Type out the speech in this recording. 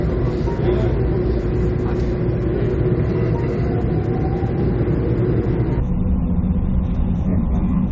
(no speech)